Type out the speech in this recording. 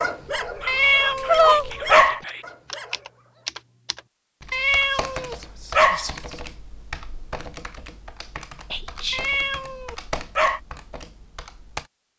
H.